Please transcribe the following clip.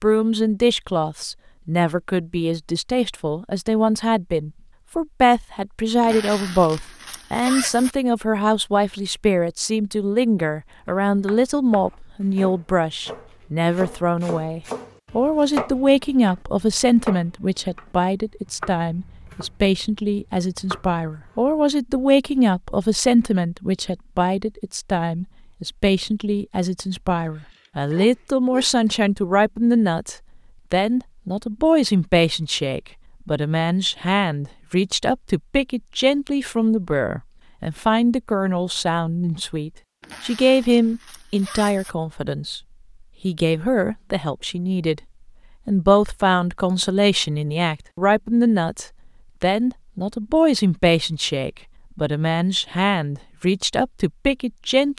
brooms and dishcloths never could be as distasteful as they once had been, for Beth had presided over both, and something of her housewifely spirit seemed to linger around the little mop and the old brush, never thrown away. Or was it the waking up of a sentiment which had bided its time as patiently as its inspirer? Or was it the waking up of a sentiment which had bided its time as patiently as its inspirer? A little more sunshine to ripen the nut, then not a boy's impatient shake, but a man's hand reached up to pick it gently from the burr and find the kernel sound and sweet. She gave him entire confidence. He gave her the help she needed, and both found consolation in the act. Ripen the nut, then not a boy's impatient shake, but a man's hand reached up to pick it gently